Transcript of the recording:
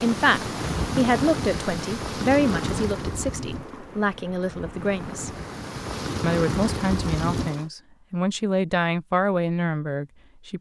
In fact, he had looked at 20 very much as he looked at 60, lacking a little of the grayness. Mother was most kind to me in all things, and when she lay dying far away in Nuremberg, she